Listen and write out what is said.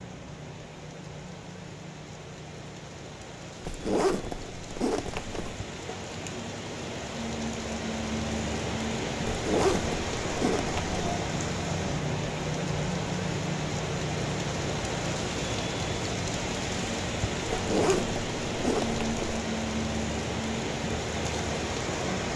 (no speech)